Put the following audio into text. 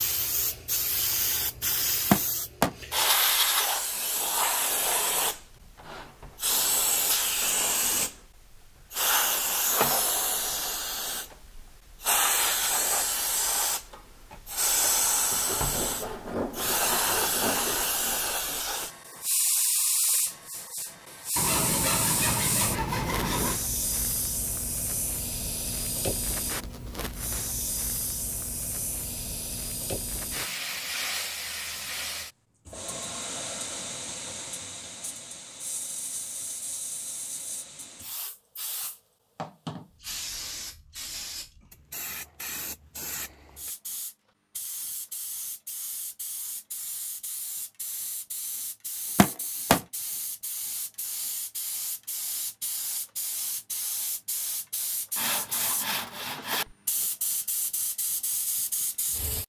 (no speech)